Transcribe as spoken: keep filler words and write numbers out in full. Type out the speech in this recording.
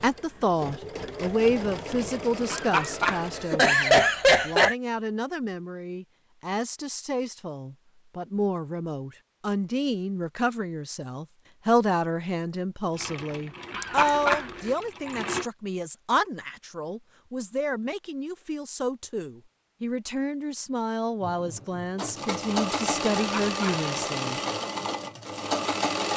At the thought, a wave of physical disgust passed over her, blotting out another memory as distasteful but more remote. Undine, recovering herself, held out her hand impulsively. "Oh, the only thing that struck me as unnatural was their making you feel so, too." He returned her smile while his glance continued to study her humorously.